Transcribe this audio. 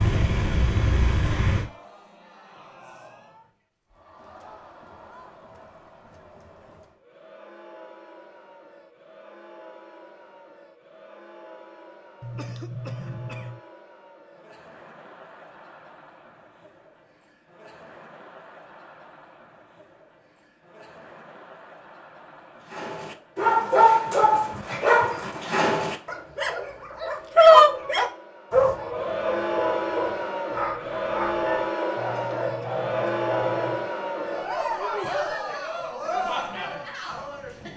(no speech)